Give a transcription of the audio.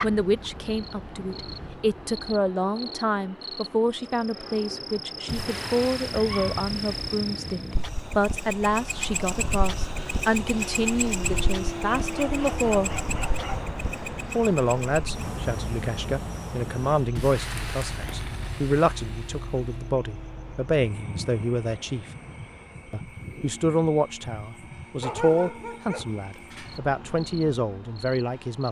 When the witch came up to it, it took her a long time before she found a place which she could ford over on her broomstick, but at last she got across, and continued the chase faster than before. "Haul him along, lads," shouted Lukashka in a commanding voice to the Cossacks, who reluctantly took hold of the body, obeying him as though he were their chief. Who stood on the watchtower was a tall, handsome lad, about 20 years old and very like his mother.